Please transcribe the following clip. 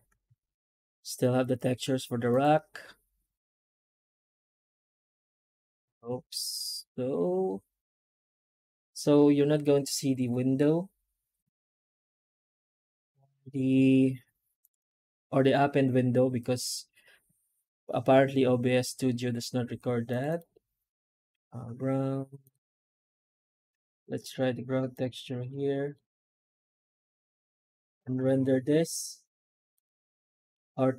Still have the textures for the rock. Oops. So you're not going to see the window or the append window because apparently OBS Studio does not record that. Ground. Let's try the ground texture here and render this. Our